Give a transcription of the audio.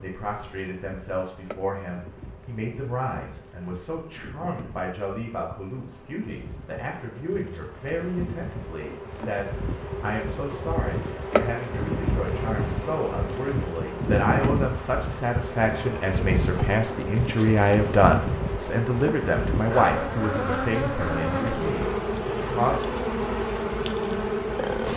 They prostrated themselves before him. He made them rise, and was so charmed by Jalib al-Qulub's beauty that after viewing her very attentively, said, I am so sorry for having treated your charms so unworthily, that I owe them such a satisfaction as may surpass the injury I have done, and delivered them to my wife, who was in the same opinion with me. Pause.